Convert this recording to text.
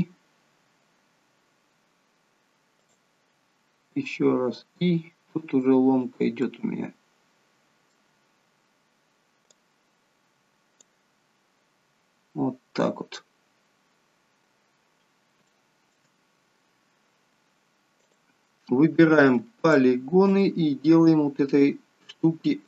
еще раз, и тут уже ломка идет у меня. Вот так вот. Выбираем полигоны и делаем вот этой штуки